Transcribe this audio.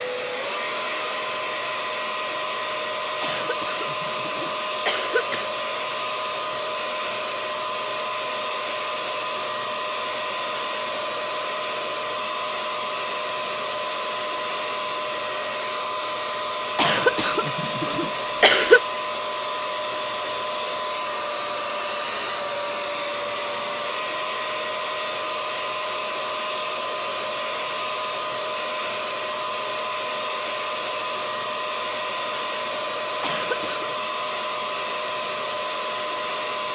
(no speech)